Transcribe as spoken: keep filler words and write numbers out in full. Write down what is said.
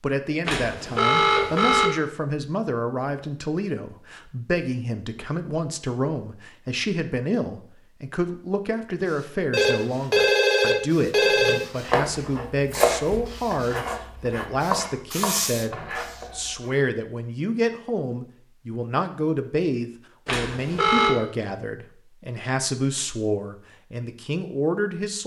But at the end of that time, a messenger from his mother arrived in Toledo, begging him to come at once to Rome, as she had been ill, and could look after their affairs no longer. Do it. But Hassebu begged so hard that at last the king said, "Swear that when you get home, you will not go to bathe where many people are gathered." And Hassebu swore, and the king ordered his